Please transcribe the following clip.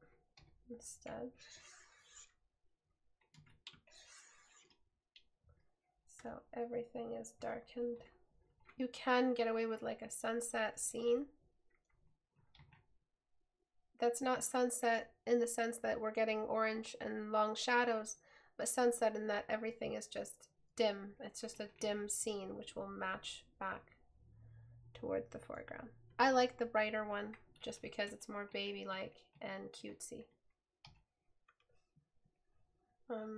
instead. So everything is darkened. You can get away with like a sunset scene. That's not sunset in the sense that we're getting orange and long shadows, but sunset in that everything is just dim. It's just a dim scene, which will match back towards the foreground. I like the brighter one just because it's more baby-like and cutesy.